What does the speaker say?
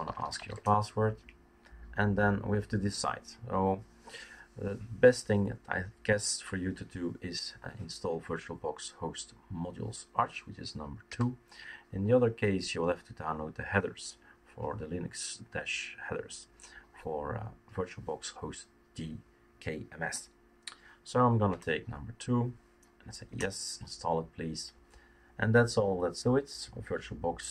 want to ask your password, and then we have to decide. So the best thing I guess for you to do is install VirtualBox host modules arch, which is number 2. In the other case, you will have to download the headers for the Linux dash headers for VirtualBox host DKMS. So I'm gonna take number 2 and say yes, install it please, and that's all. Let's do it. VirtualBox